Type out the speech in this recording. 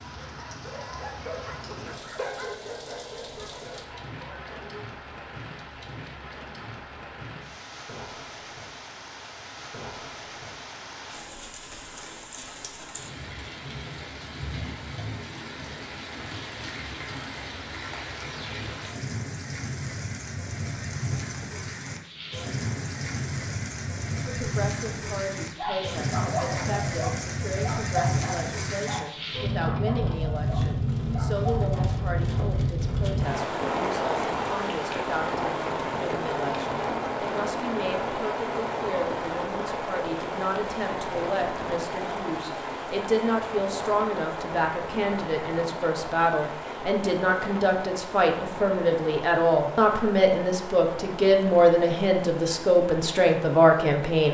The Progressive Party's protests have been effective in securing progressive legislation without winning the election, so the Woman's Party hoped its protests would be useless in Congress without attempting to win the election. It must be made perfectly clear that the Woman's Party did not attempt to elect Mr. Hughes. It did not feel strong enough to back a candidate in its first battle, and did not conduct its fight affirmatively at all. I will not permit in this book to give more than a hint of the scope and strength of our campaign.